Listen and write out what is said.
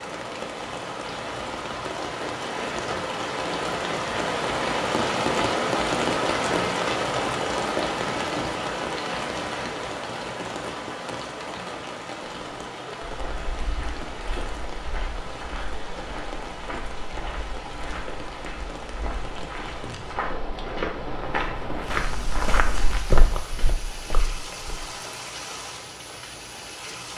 (no speech)